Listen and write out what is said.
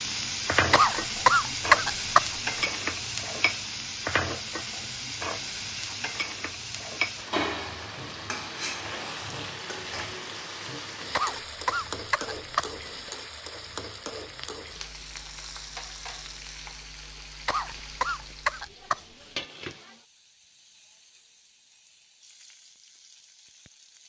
(no speech)